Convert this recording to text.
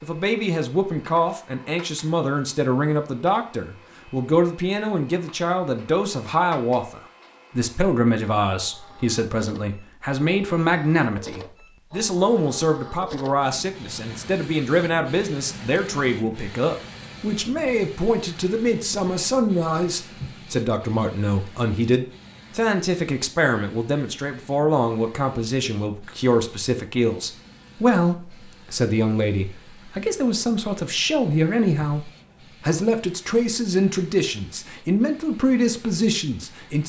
If a baby has whooping cough, an anxious mother, instead of ringing up the doctor, will go to the piano and give the child a dose of Hiawatha. "This pilgrimage of ours," he said presently, "has made for magnanimity. This alone will serve to popularize sickness, and instead of being driven out of business, their trade will pick up." "Which may have pointed to the midsummer sunrise," said Dr. Martineau, unheeded. "Scientific experiment will demonstrate before long what composition will cure specific ills." "Well," said the young lady, "I guess there was some sort of show here anyhow." "Has left its traces in traditions, in mental predispositions, in